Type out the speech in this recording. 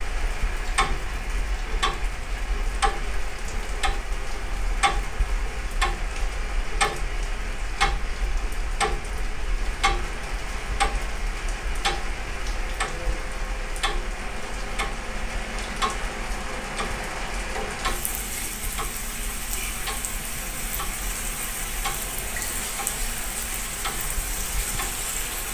(no speech)